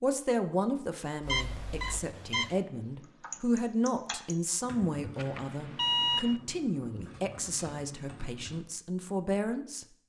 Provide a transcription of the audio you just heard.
Was there one of the family, excepting Edmund, who had not, in some way or other, continually exercised her patience and forbearance?